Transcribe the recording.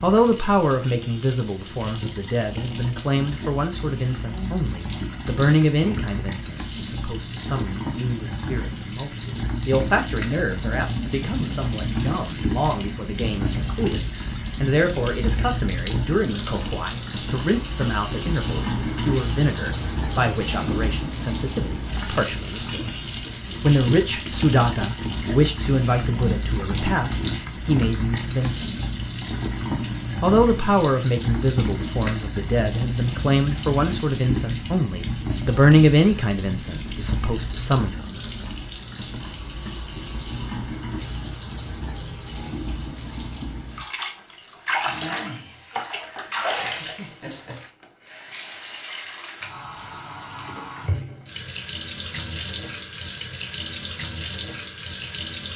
Although the power of making visible the forms of the dead has been claimed for one sort of incense only, the burning of any kind of incense is supposed to summon the spirits of multitudes. The olfactory nerves are apt to become somewhat numb long before the game is concluded, and therefore it is customary, during the kokwai, to rinse the mouth at intervals with pure vinegar, by which operation sensitivity is partially restored. When the rich Sudatta wished to invite the Buddha to a repast, he made use of incense. Although the power of making visible the forms of the dead has been claimed for one sort of incense only, the burning of any kind of incense is supposed to summon them.